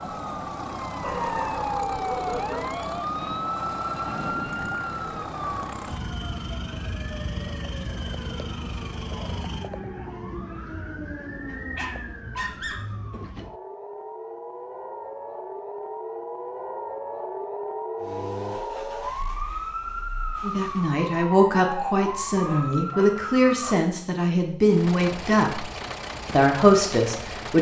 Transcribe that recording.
That night I woke up quite suddenly with a clear sense that I had been waked up. Our hostess would